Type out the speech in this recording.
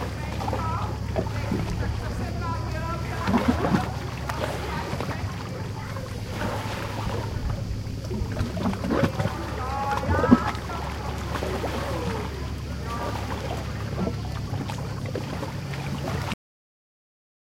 (no speech)